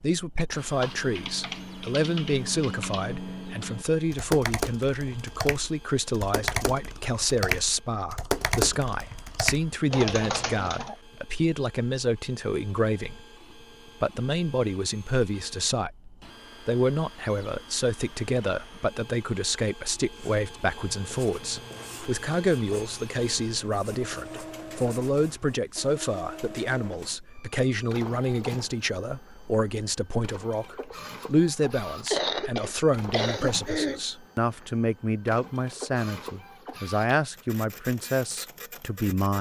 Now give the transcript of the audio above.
These were petrified trees, 11 being silicified, and from 30 to 40 converted into coarsely crystallized white calcareous spar. The sky, seen through the advanced guard, appeared like a mezzotinto engraving, but the main body was impervious to sight. They were not, however, so thick together, but that they could escape a stick waved backwards and forwards. With cargo mules, the case is rather different, for the loads project so far that the animals, occasionally running against each other or against a point of rock, lose their balance and are thrown down precipices. Enough to make me doubt my sanity, as I ask you, my princess, to be mine.